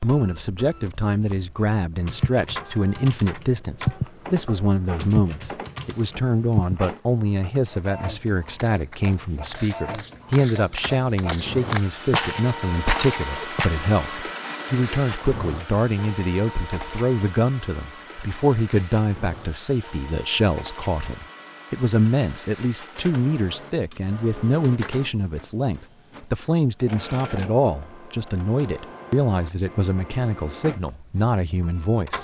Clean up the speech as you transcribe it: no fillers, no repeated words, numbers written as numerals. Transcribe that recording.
A moment of subjective time that is grabbed and stretched to an infinite distance. This was one of those moments. It was turned on, but only a hiss of atmospheric static came from the speaker. He ended up shouting and shaking his fist at nothing in particular, but it helped. He returned quickly, darting into the open to throw the gun to them. Before he could dive back to safety, the shells caught him. It was immense, at least 2 meters thick, and with no indication of its length. The flames didn't stop it at all, just annoyed it. Realized that it was a mechanical signal, not a human voice.